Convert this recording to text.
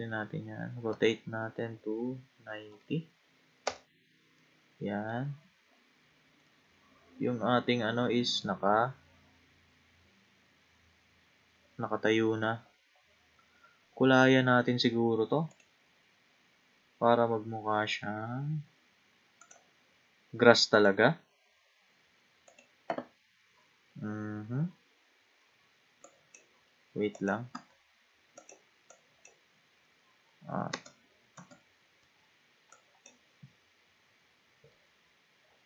natin yan. Rotate natin to 90. Yan. Yung ating is nakatayo na. Kulayan natin siguro to para magmukha siyang grass talaga. Wait lang.